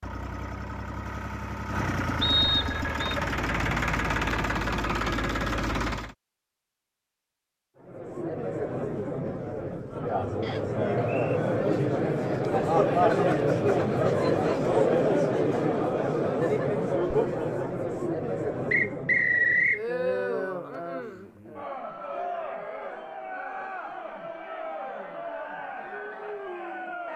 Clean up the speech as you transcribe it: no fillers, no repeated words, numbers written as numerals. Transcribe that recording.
(no speech)